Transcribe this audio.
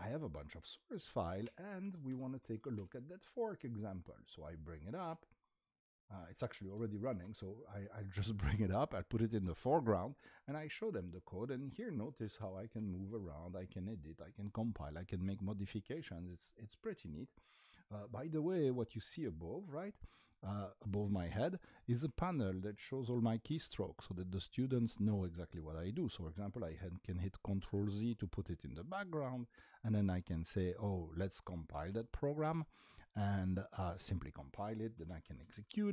I have a bunch of source file and we want to take a look at that fork example. So I bring it up. It's actually already running, so I just bring it up, I put it in the foreground, and I show them the code. And here, notice how I can move around, I can edit, I can compile, I can make modifications. It's pretty neat. By the way, what you see above, right, above my head, is a panel that shows all my keystrokes so that the students know exactly what I do. So, for example, I can hit Ctrl-Z to put it in the background, and then I can say, oh, let's compile that program, and simply compile it, then I can execute